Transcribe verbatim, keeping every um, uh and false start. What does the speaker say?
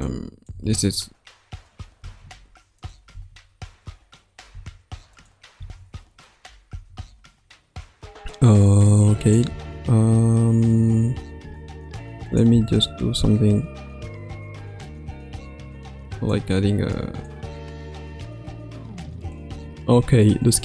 um, this is uh, okay. Um, let me just do something like adding a. Okay, the